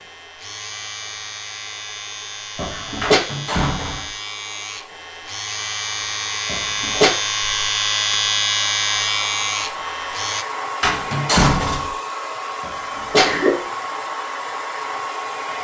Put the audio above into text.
(no speech)